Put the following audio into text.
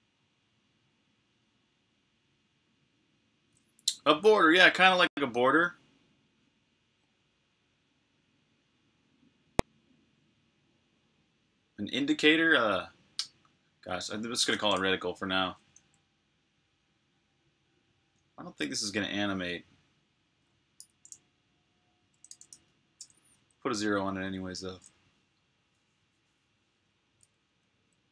A border, yeah, kind of like a border. An indicator, gosh, I'm just going to call it reticle for now. I don't think this is going to animate. Put a 0 on it anyways, though.